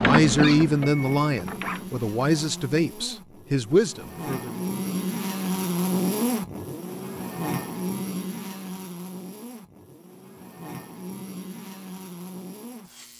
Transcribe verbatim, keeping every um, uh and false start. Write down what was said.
Wiser even than the lion, or the wisest of apes, his wisdom